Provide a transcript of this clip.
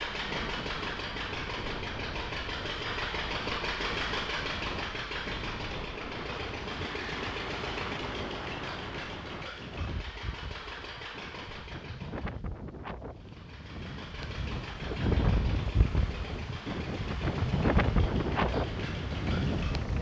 (no speech)